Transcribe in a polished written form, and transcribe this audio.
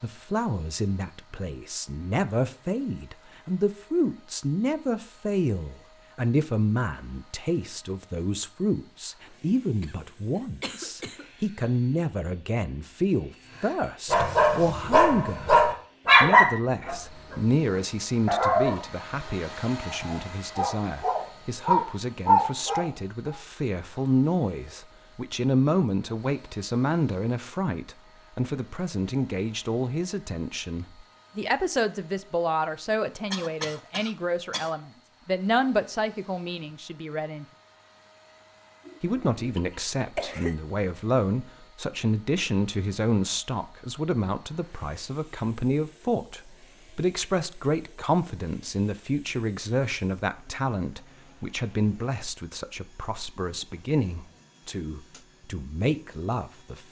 The flowers in that place never fade, and the fruits never fail. And if a man taste of those fruits, even but once, he can never again feel thirst or hunger. Nevertheless, near as he seemed to be to the happy accomplishment of his desire, his hope was again frustrated with a fearful noise, which in a moment awaked his Amanda in a fright, and for the present engaged all his attention. The episodes of this ballade are so attenuated of any grosser elements that none but psychical meanings should be read into. He would not even accept, in the way of loan, such an addition to his own stock as would amount to the price of a company of foot, but expressed great confidence in the future exertion of that talent which had been blessed with such a prosperous beginning, to make love the